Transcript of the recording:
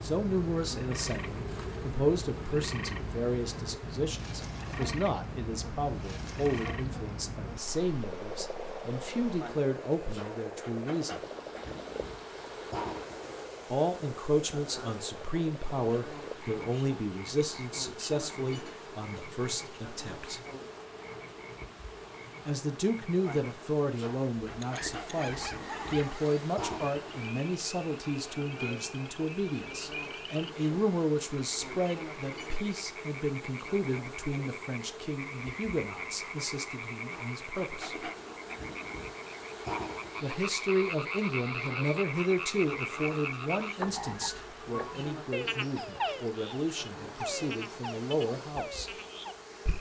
So numerous an assembly, composed of persons of various dispositions, was not, it is probable, wholly influenced by the same motives, and few declared openly their true reason. All encroachments on supreme power could only be resisted successfully on the first attempt. As the Duke knew that authority alone would not suffice, he employed much art and many subtleties to engage them to obedience, and a rumor which was spread that peace had been concluded between the French king and the Huguenots assisted him in his purpose. The history of England had never hitherto afforded one instance where any great movement or revolution had proceeded from the lower house.